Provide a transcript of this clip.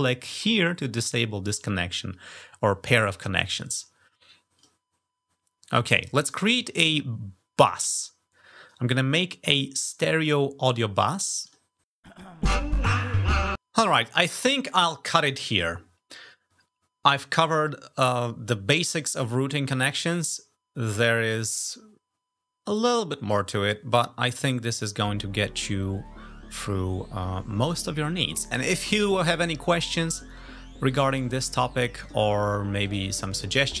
Click here to disable this connection or pair of connections. Okay, let's create a bus. I'm gonna make a stereo audio bus. All right, I think I'll cut it here. I've covered the basics of routing connections. There is a little bit more to it, but I think this is going to get you through most of your needs. And if you have any questions regarding this topic or maybe some suggestions,